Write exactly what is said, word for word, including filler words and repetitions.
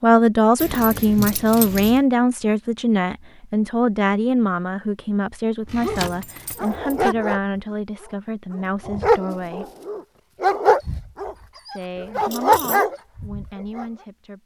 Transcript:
While the dolls were talking, Marcella ran downstairs with Jeanette and told Daddy and Mama, who came upstairs with Marcella, and hunted around until they discovered the mouse's doorway. Say, Mama, when anyone tipped her